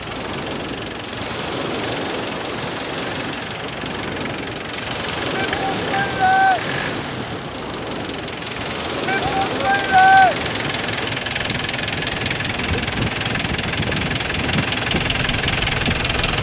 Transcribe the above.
(no speech)